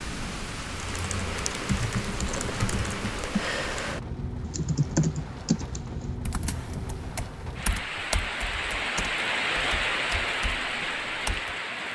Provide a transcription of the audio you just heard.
(no speech)